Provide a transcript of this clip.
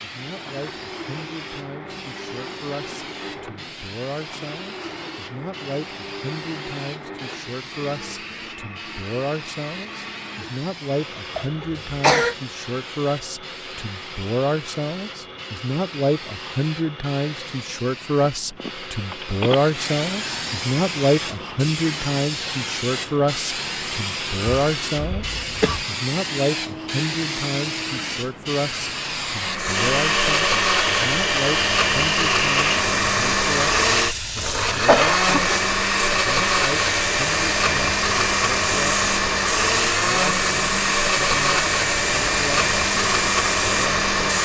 not like 100 times to short for us to bore ourselves. It's not like 100 times too short for us to bore ourselves. It's not life 100 times too short for us to bore ourselves. Is not life 100 times too short for us to bore ourselves? Is not life 100 times too short for us to bore ourselves? Is not life 100 times too short for us to bore ourselves? Is not life 100 times too short for us to bore ourselves? Is not life 100 times too short for us to bore ourselves? Is not life 100 times too short for us to bore ourselves?